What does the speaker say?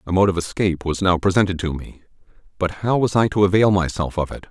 A mode of escape was now presented to me, but how was I to avail myself of it?